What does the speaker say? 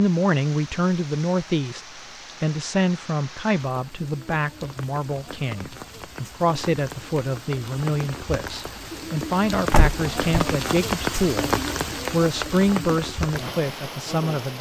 In the morning we turn to the northeast and descend from Kaibab to the back of Marble Canyon and cross it at the foot of the Vermilion Cliffs and find our packers camped at Jacob's Pool, where a spring bursts from the cliff at the summit of a